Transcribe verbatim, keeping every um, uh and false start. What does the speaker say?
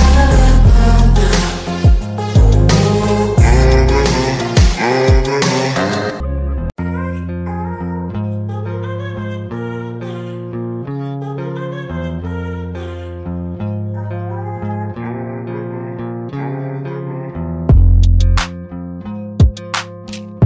(no speech)